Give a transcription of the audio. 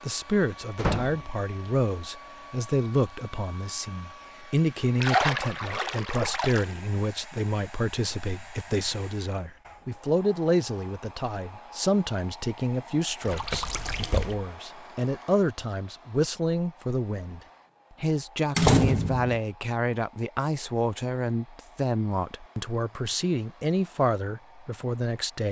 The spirits of the tired party rose as they looked upon this scene, indicating a contentment and prosperity in which they might participate if they so desired. We floated lazily with the tide, sometimes taking a few strokes with the oars, and at other times whistling for the wind. His Japanese valet carried up the ice water, and then what? To our proceeding any farther before the next day.